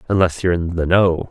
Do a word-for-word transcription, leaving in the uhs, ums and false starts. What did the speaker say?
unless you're in the know.